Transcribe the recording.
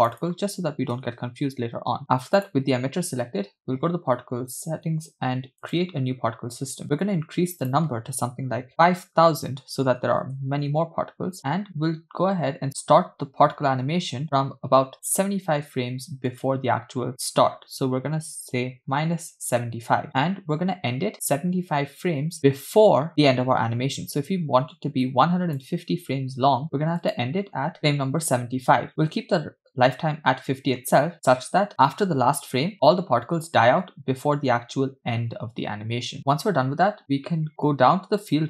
particle just so that we don't get confused later on. After that, with the emitter selected, we'll go to the particle settings and create a new particle system. We're going to increase the number to something like 5,000 so that there are many more particles, and we'll go ahead and start the particle animation from about 75 frames before the actual start. So we're going to say -75, and we're going to end it 75 frames before the end of our animation. So if we want it to be 150 frames long, we're going to have to end it at frame number 75. We'll keep the lifetime at 50 itself, such that after the last frame, all the particles die out before the actual end of the animation. Once we're done with that, we can go down to the field